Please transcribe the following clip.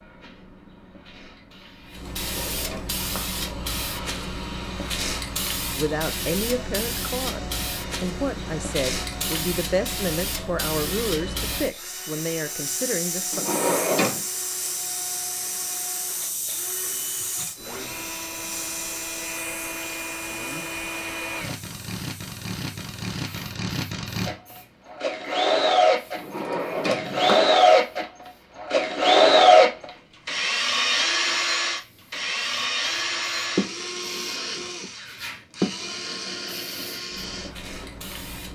without any apparent cause, and what, I said, would be the best limits for our rulers to fix when they are considering the subject.